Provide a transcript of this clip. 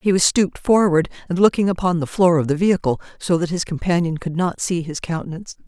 He was stooped forward and looking upon the floor of the vehicle so that his companion could not see his countenance.